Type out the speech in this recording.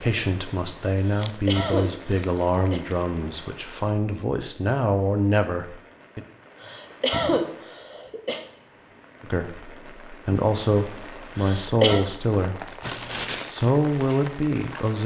Patient must they now be, those big alarm drums, which find voice now or never. And also my soul stiller. So will it be, O